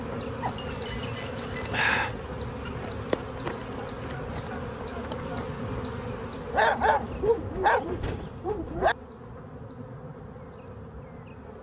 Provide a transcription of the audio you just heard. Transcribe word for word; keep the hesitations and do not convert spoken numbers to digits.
(no speech)